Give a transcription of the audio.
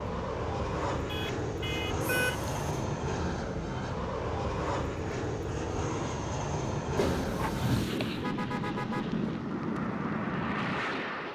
(no speech)